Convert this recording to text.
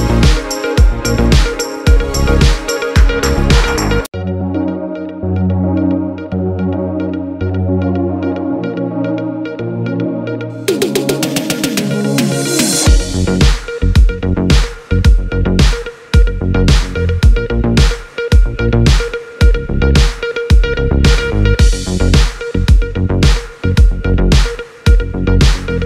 (no speech)